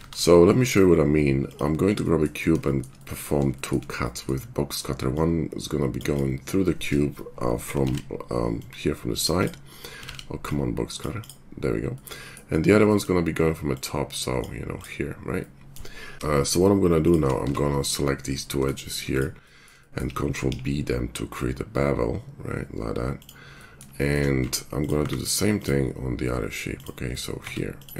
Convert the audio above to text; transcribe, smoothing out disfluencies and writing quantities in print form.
So let me show you what I mean. I'm going to grab a cube and perform 2 cuts with box cutter. One is going to be going through the cube from here from the side. Oh, come on, box cutter. There we go. And the other one's going to be going from the top, so, you know, here, right? So what I'm going to do now, I'm going to select these 2 edges here and Control B them to create a bevel, right, like that. And I'm going to do the same thing on the other shape, okay, so here.